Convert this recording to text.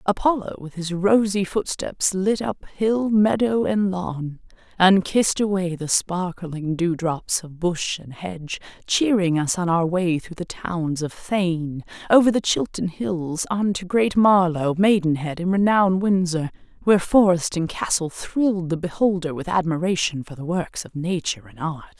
Apollo, with his rosy footsteps, lit up hill, meadow, and lawn, and kissed away the sparkling dewdrops of bush and hedge, cheering us on our way through the towns of Thane, over the Chiltern Hills, on to Great Marlow, Maidenhead, and renowned Windsor, where forest and castle thrilled the beholder with admiration for the works of nature and art.